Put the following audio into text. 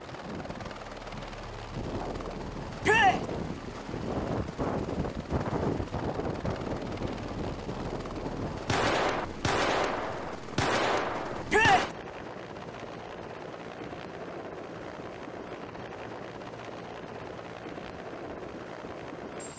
(no speech)